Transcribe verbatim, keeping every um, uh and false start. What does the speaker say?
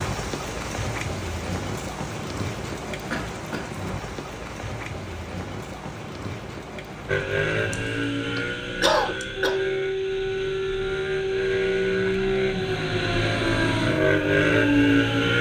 (no speech)